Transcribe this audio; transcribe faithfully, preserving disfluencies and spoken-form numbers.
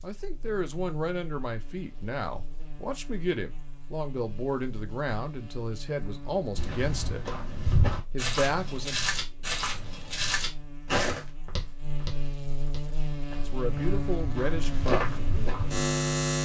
I think there is one right under my feet now. Watch me get him." Longbill bored into the ground until his head was almost against it. His back was in... were a beautiful reddish buff.